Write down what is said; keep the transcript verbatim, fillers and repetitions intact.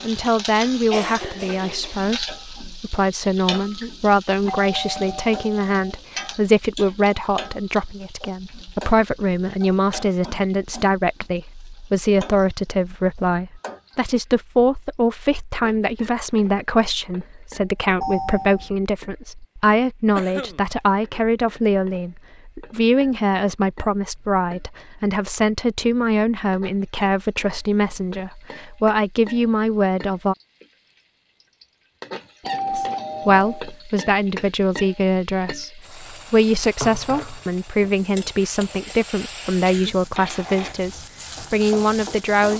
"Until then we will have to be, I suppose," replied Sir Norman, rather ungraciously taking the hand as if it were red hot and dropping it again. "A private room and your master's attendants directly," was the authoritative reply. "That is the fourth or fifth time that you've asked me that question," said the Count with provoking indifference. "I acknowledge that I carried off Leoline, viewing her as my promised bride, and have sent her to my own home in the care of a trusty messenger, where I give you my word of honour." "Well," was that individual's eager address, "were you successful in proving him to be something different from their usual class of visitors, bringing one of the drowsy